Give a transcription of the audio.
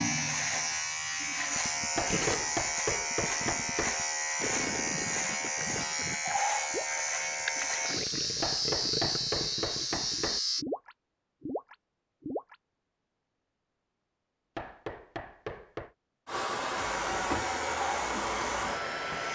(no speech)